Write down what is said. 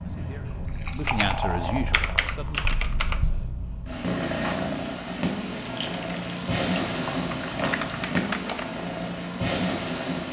Looking at her as usual, suddenly...